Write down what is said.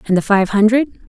And the 500?